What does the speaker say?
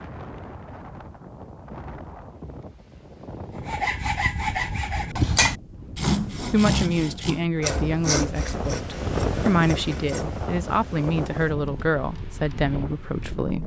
Too much amused to be angry at the young lady's exploit. "Never mind if she did. It is awfully mean to hurt a little girl," said Demi, reproachfully.